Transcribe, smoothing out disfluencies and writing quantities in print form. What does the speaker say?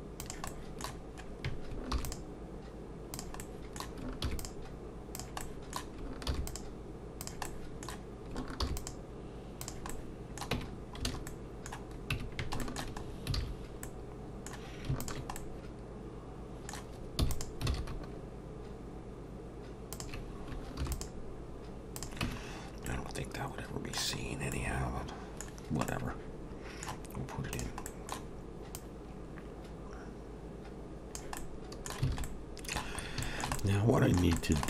Whatever. We'll put it in. Now what I need to